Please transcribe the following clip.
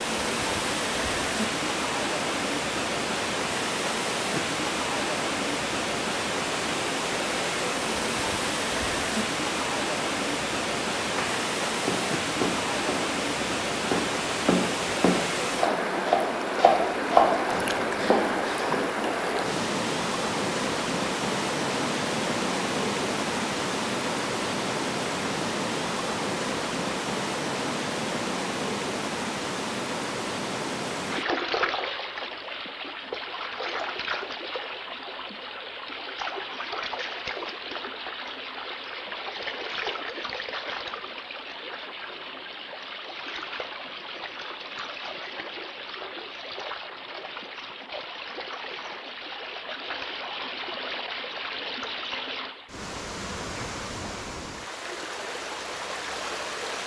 (no speech)